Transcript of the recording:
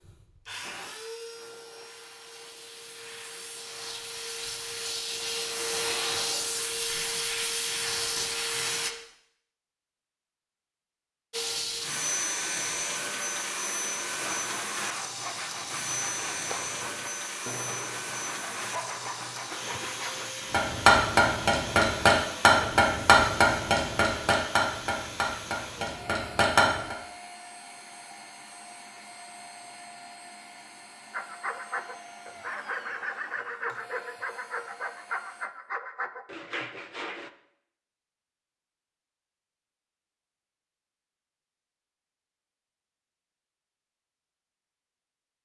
(no speech)